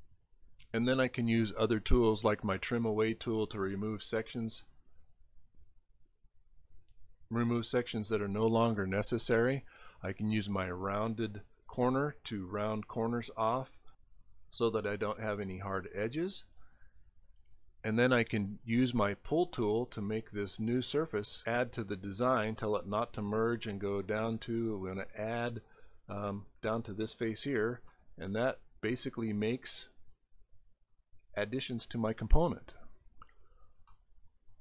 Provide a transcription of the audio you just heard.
And then I can use other tools like my trim away tool to remove sections that are no longer necessary. I can use my rounded corner to round corners off so that I don't have any hard edges. And then I can use my pull tool to make this new surface, add to the design, tell it not to merge, and go down to, we're going to add down to this face here, and that basically makes additions to my component.